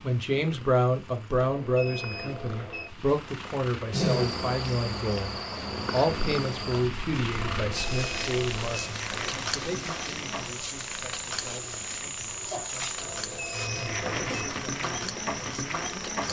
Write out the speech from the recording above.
When James Brown of Brown Brothers and Company broke the corner by selling 5 million gold, all payments were repudiated by Smith, David Martin, but they continued to receive checks acknowledging the company as successful.